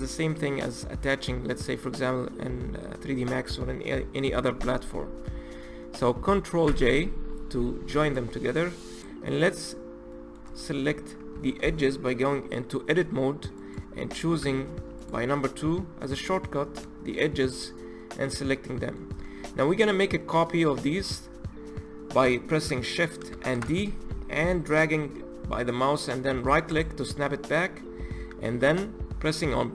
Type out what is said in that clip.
The same thing as attaching, let's say for example in 3D Max or in any other platform. So Control J to join them together, and let's select the edges by going into edit mode and choosing by number 2 as a shortcut the edges and selecting them. Now we're gonna make a copy of these by pressing Shift and D and dragging by the mouse, and then right click to snap it back, and then pressing on